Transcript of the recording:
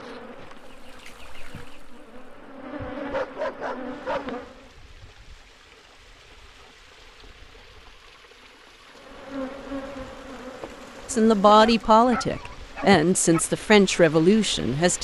In the body politic, and since the French Revolution has